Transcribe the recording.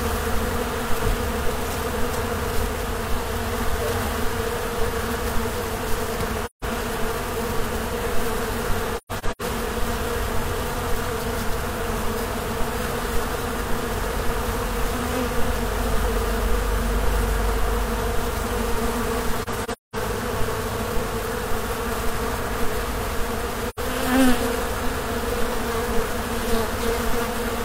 (no speech)